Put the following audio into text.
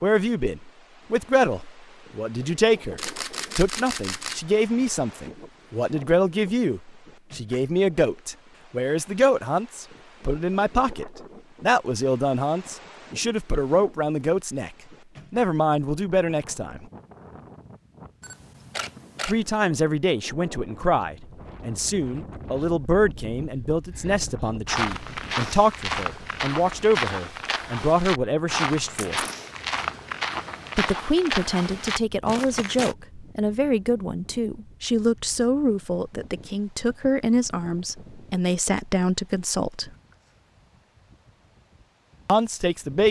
Where have you been? With Gretel. What did you take her? Took nothing. She gave me something. What did Gretel give you? She gave me a goat. Where is the goat, Hans? Put it in my pocket. That was ill done, Hans. You should have put a rope round the goat's neck. Never mind, we'll do better next time. 3 times every day she went to it and cried. And soon, a little bird came and built its nest upon the tree, and talked with her, and watched over her, and brought her whatever she wished for. But the queen pretended to take it all as a joke, and a very good one, too. She looked so rueful that the king took her in his arms, and they sat down to consult. Hans takes the bacon.